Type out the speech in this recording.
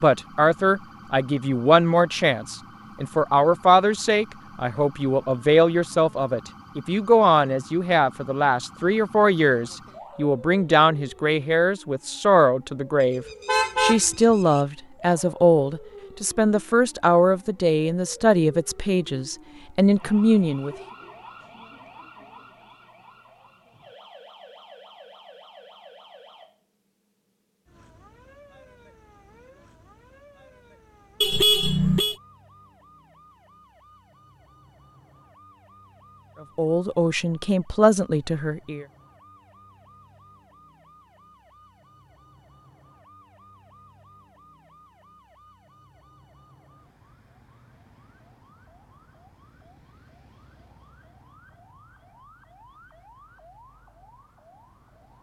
But, Arthur, I give you one more chance, and for our father's sake, I hope you will avail yourself of it. If you go on as you have for the last 3 or 4 years, you will bring down his gray hairs with sorrow to the grave." She still loved, as of old, to spend the first hour of the day in the study of its pages and in communion with him. Of old ocean came pleasantly to her ear.